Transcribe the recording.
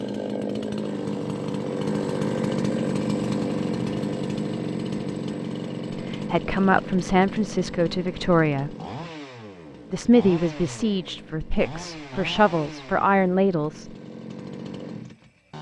had come up from San Francisco to Victoria. The smithy was besieged for picks, for shovels, for iron ladles.